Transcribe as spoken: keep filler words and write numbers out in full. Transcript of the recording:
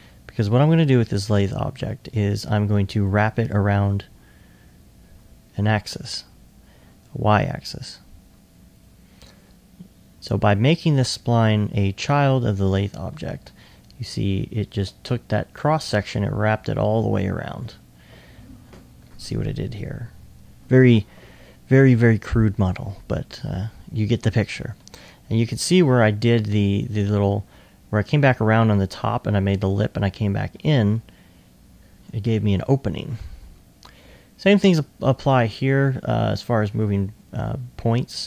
Because what I'm going to do with this lathe object is I'm going to wrap it around an axis, a y-axis. So by making this spline a child of the lathe object, you see it just took that cross section and wrapped it all the way around. Let's see what it did here. Very, very, very crude model, but uh, you get the picture. And you can see where I did the, the little, where I came back around on the top and I made the lip and I came back in, it gave me an opening. Same things apply here uh, as far as moving uh, points.